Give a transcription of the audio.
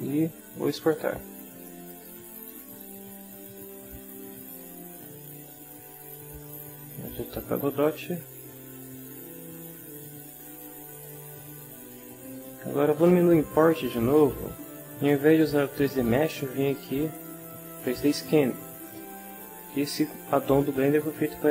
E vou exportar. Vou voltar para Godot. Agora eu vou no menu Import de novo. E ao invés de usar o 3D Mesh, eu vim aqui para 3D Scan. Esse addon do Blender foi feito para